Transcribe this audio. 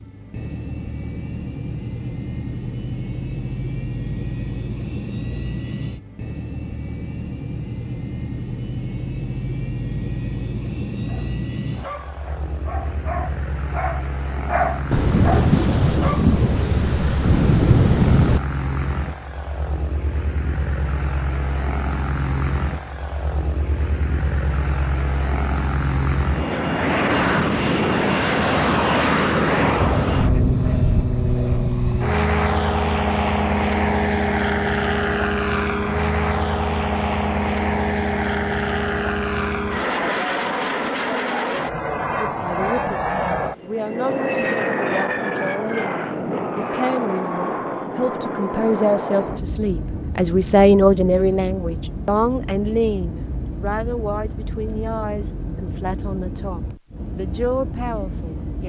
We are not altogether without control anyway. We can, we know, help to compose ourselves to sleep, as we say in ordinary language, long and lean, rather wide between the eyes and flat on the top, the jaw powerful,